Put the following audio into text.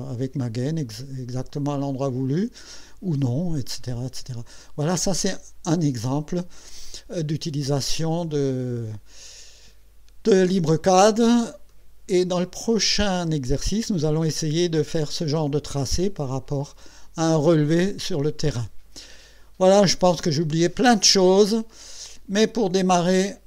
avec ma gaine exactement à l'endroit voulu ou non, etc., etc. Voilà, ça c'est un exemple d'utilisation de LibreCAD. Et dans le prochain exercice, nous allons essayer de faire ce genre de tracé par rapport à un relevé sur le terrain. Voilà, je pense que j'ai oublié plein de choses, mais pour démarrer